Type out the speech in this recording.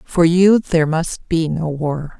For you there must be no war.